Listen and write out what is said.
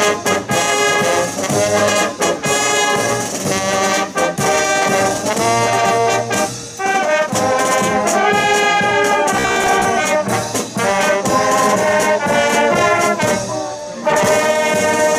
(no speech)